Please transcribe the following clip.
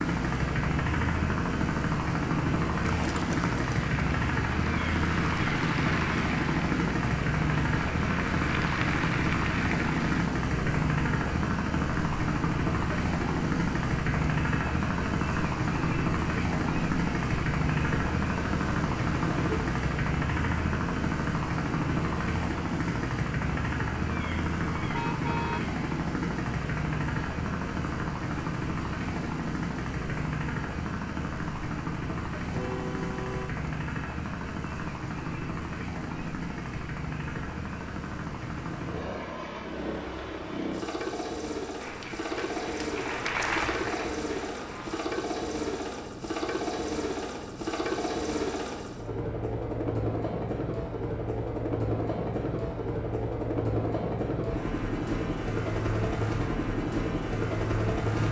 (no speech)